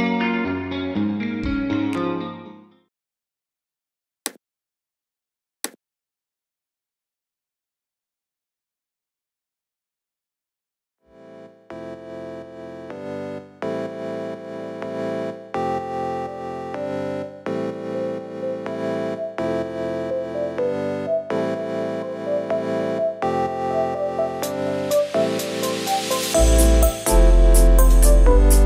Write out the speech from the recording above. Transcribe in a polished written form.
(no speech)